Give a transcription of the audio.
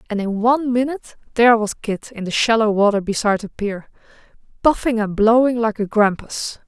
and in 1 minute there was Kit in the shallow water beside the pier, puffing and blowing like a grampus.